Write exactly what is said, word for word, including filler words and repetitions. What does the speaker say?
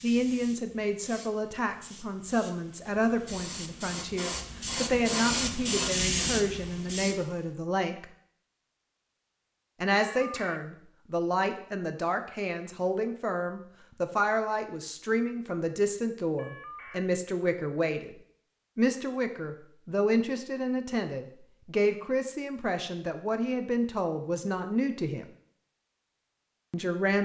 The Indians had made several attacks upon settlements at other points of the frontier, but they had not repeated their incursion in the neighborhood of the lake. And as they turned, the light and the dark hands holding firm, the firelight was streaming from the distant door, and Mister Wicker waited. Mister Wicker, though interested and attentive, gave Chris the impression that what he had been told was not new to him. Ran